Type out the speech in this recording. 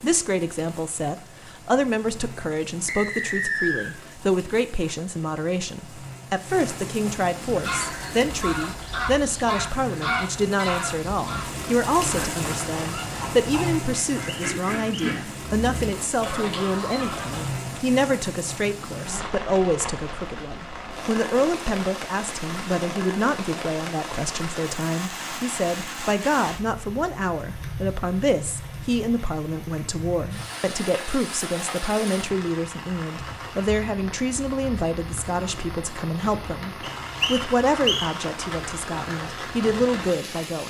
This great example set, other members took courage and spoke the truth freely, though with great patience and moderation. At first the king tried force, then treaty, then a Scottish parliament which did not answer at all. You are also to understand that even in pursuit of this wrong idea, enough in itself to have ruined any king, he never took a straight course, but always took a crooked one. When the Earl of Pembroke asked him whether he would not give way on that question for a time, he said, by God, not for 1 hour, and upon this he and the Parliament went to war, but to get proofs against the parliamentary leaders in England of their having treasonably invited the Scottish people to come and help them. With whatever object he went to Scotland, he did little good by going.